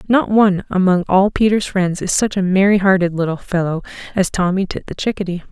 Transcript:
Not one among all Peter's friends is such a merry-hearted little fellow as Tommy Tit the Chickadee.